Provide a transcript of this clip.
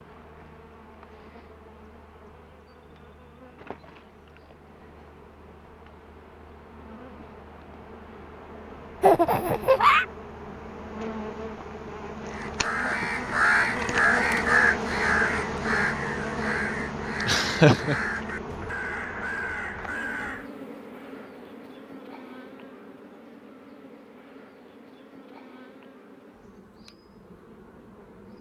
(no speech)